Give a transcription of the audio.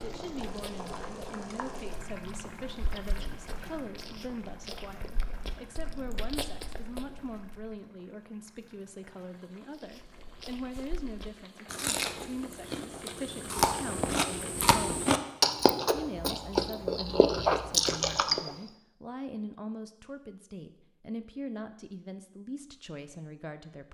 It should be borne in mind that in no case have we sufficient evidence that color has been thus acquired, except where one sex is much more brilliantly or conspicuously colored than the other, and where there is no difference of color between the sexes sufficient to account for the color. Females, as several individualists have remarked to me, lie in an almost torpid state, and appear not to evince the least choice in regard to their